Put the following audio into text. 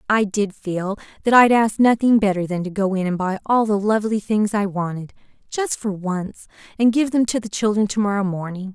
I did feel that I'd asked nothing better than to go in and buy all the lovely things I wanted, just for once, and give them to the children tomorrow morning.